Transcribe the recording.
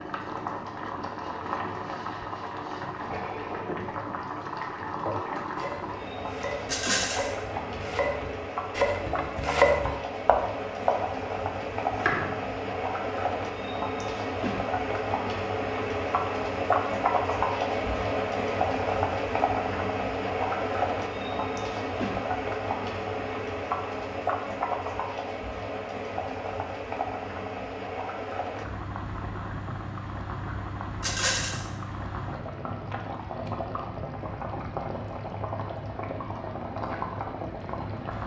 (no speech)